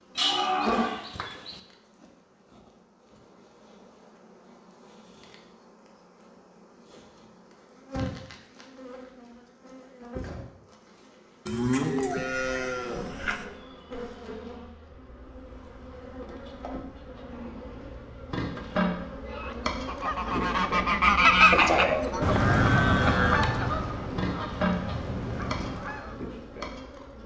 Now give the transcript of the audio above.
(no speech)